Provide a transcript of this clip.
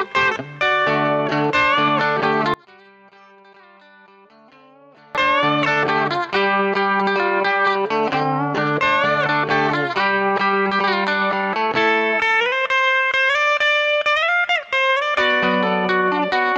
(no speech)